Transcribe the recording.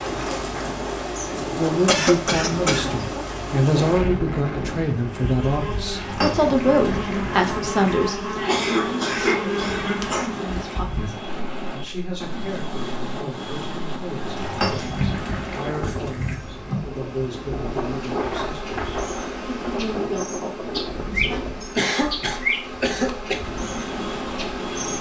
Well, let's look at another store, and has already begun to train him for that office. "What's all the road?" asked Saunders. She has inherited all of Richard Hood's inventions. Fire alarms, although those belong to one of her sisters. Will we go inside?